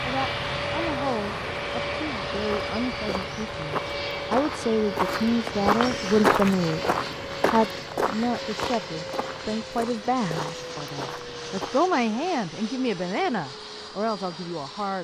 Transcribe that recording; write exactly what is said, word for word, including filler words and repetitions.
But on the whole, a pretty very unpleasant creature. I would say that the king's daughter would have been had not the shepherd been quite as bad. Let go my hand and give me a banana, or else I'll give you a hard